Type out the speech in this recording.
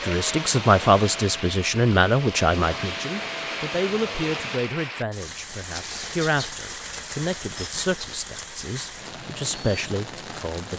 characteristics of my father's disposition and manner which I might mention, but they will appear to greater advantage, perhaps, hereafter, connected with circumstances which especially called the